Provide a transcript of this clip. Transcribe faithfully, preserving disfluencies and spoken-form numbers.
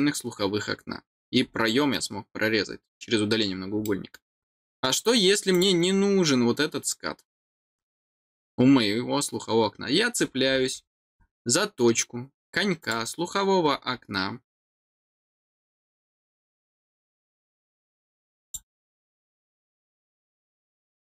слуховых окна. И проем я смог прорезать через удаление многоугольника. А что, если мне не нужен вот этот скат у моего слухового окна? Я цепляюсь за точку конька слухового окна.